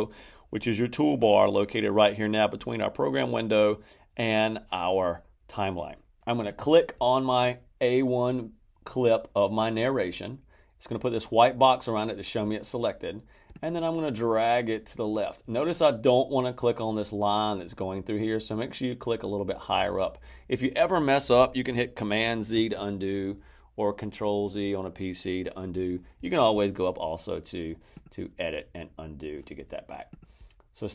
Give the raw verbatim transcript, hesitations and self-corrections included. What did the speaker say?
which is your toolbar located right here now between our program window and our timeline. I'm going to click on my A one clip of my narration. It's going to put this white box around it to show me it's selected. And then I'm going to drag it to the left. Notice I don't want to click on this line that's going through here, so make sure you click a little bit higher up. If you ever mess up, you can hit Command Z to undo or Control Z on a P C to undo. You can always go up also to, to edit and undo to get that back.